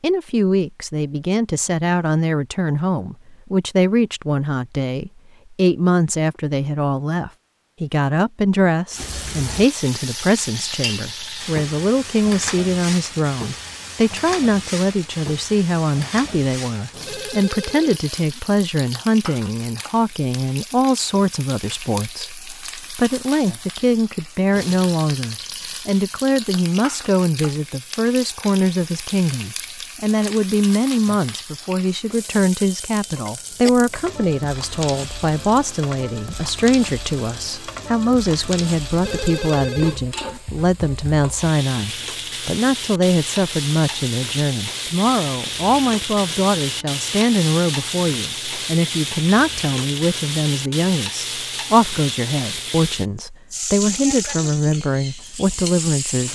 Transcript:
In a few weeks, they began to set out on their return home, which they reached one hot day, 8 months after they had all left. He got up and dressed and hastened to the presence chamber, where the little king was seated on his throne. They tried not to let each other see how unhappy they were, and pretended to take pleasure in hunting and hawking and all sorts of other sports. But at length the king could bear it no longer, and declared that he must go and visit the furthest corners of his kingdom, and that it would be many months before he should return to his capital. They were accompanied, I was told, by a Boston lady, a stranger to us. How Moses, when he had brought the people out of Egypt, led them to Mount Sinai, but not till they had suffered much in their journey. Tomorrow all my 12 daughters shall stand in a row before you, and if you cannot tell me which of them is the youngest, off goes your head. Fortunes. They were hindered from remembering what deliverances